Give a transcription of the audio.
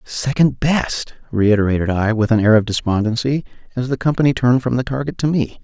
"Second best," reiterated I with an air of despondency as the company turned from the target to me.